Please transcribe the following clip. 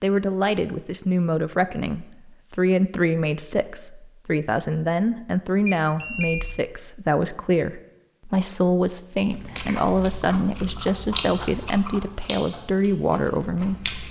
They were delighted with this new mode of reckoning. 3 and 3 made 6. 3,000 then, and 3 now, made 6. That was clear. My soul was faint, and all of a sudden it was just as though he had emptied a pail of dirty water over me.